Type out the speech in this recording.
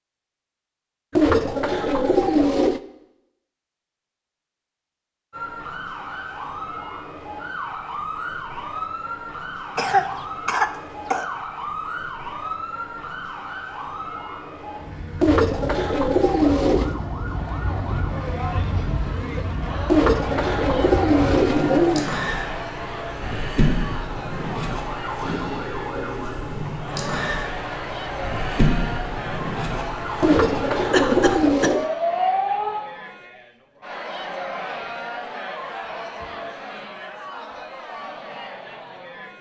(no speech)